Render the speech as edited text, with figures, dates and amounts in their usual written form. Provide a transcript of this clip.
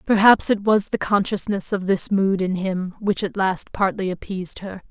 Perhaps it was the consciousness of this mood in him which at last partly appeased her.